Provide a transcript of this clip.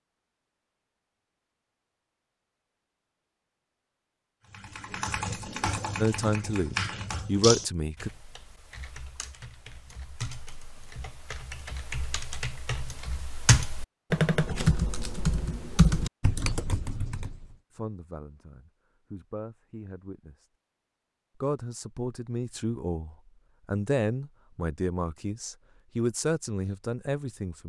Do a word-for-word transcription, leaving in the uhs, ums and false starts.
No time to lose. You wrote to me. Fond of Valentine, whose birth he had witnessed. God has supported me through all. And then, my dear Marquise, he would certainly have done everything for me.